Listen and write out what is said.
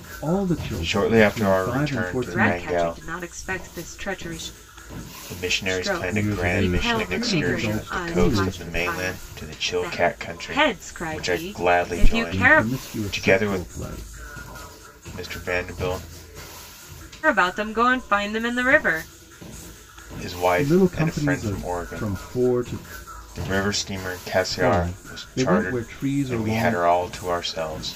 All the children. Shortly after our return to Mangal, did not expect this treachery. The missionaries planned a grand missionary excursion up the coast of the mainland to the Chilkat country, which I gladly joined, together with Mr. Vanderbilt. About them, go and find them in the river. His wife and a friend from Oregon. The river steamer Cassiar was chartered, and we had her all to ourselves.